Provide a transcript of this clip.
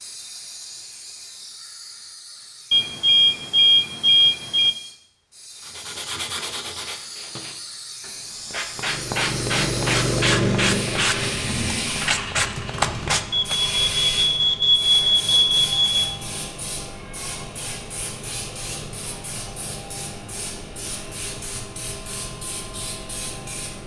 (no speech)